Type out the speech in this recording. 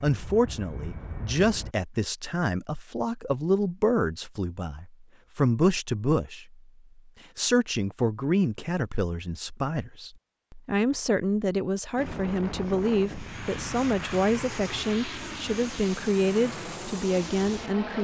Unfortunately, just at this time a flock of little birds flew by, from bush to bush, searching for green caterpillars and spiders. I am certain that it was hard for him to believe that so much wise affection should have been created to be again uncreated.